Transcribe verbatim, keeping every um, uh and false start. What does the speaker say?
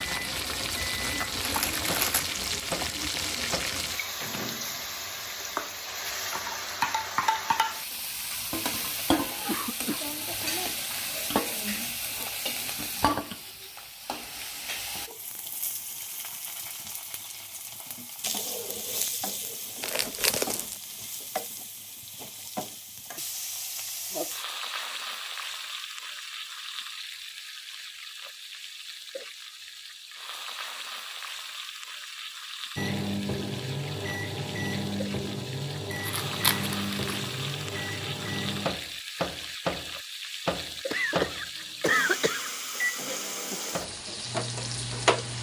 (no speech)